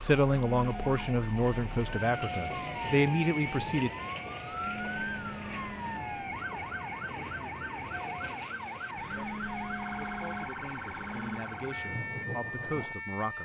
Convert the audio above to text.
Settling along a portion of the northern coast of Africa, they immediately proceeded off the coast of Morocco.